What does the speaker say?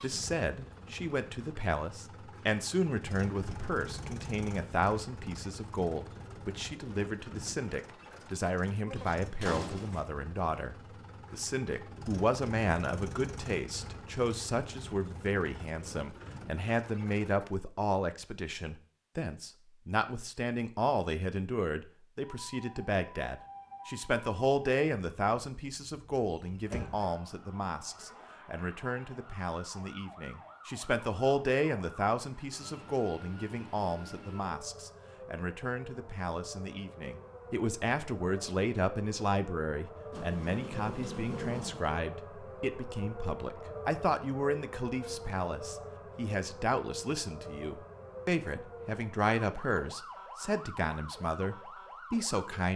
This said, she went to the palace, and soon returned with a purse containing 1,000 pieces of gold, which she delivered to the syndic, desiring him to buy apparel for the mother and daughter. The syndic, who was a man of a good taste, chose such as were very handsome, and had them made up with all expedition. Thence, notwithstanding all they had endured, they proceeded to Baghdad. She spent the whole day and the 1,000 pieces of gold in giving alms at the mosques, and returned to the palace in the evening. She spent the whole day and the 1,000 pieces of gold in giving alms at the mosques, and returned to the palace in the evening. It was afterwards laid up in his library, and many copies being transcribed, it became public. I thought you were in the Caliph's palace. He has doubtless listened to you. Favorite, having dried up hers, said to Ghanem's mother, "Be so kind